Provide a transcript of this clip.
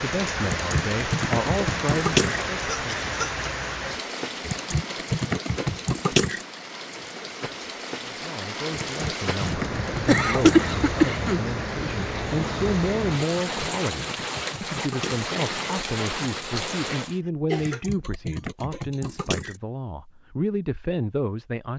The best men, RJ, are all striving to fix. And still more and more quality. Prosecutors themselves often refuse to proceed, and even when they do proceed, often in spite of the law, really defend those they ought